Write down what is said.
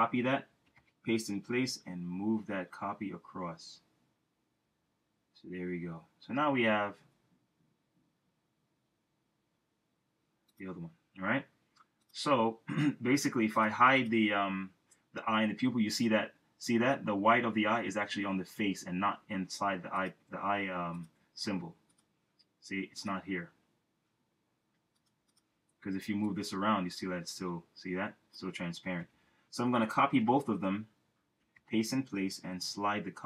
Copy that, paste in place, and move that copy across. So there we go. So now we have the other one. All right. So basically, if I hide the eye and the pupil, you see that the white of the eye is actually on the face and not inside the eye symbol. See, it's not here. Because if you move this around, you see that it's still, see that? Still transparent. So I'm going to copy both of them, paste in place, and slide the